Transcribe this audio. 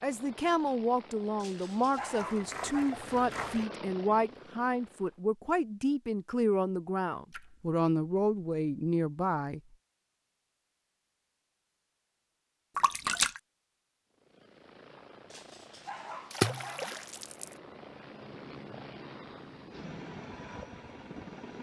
As the camel walked along, the marks of his 2 front feet and right hind foot were quite deep and clear on the ground. But on the roadway nearby,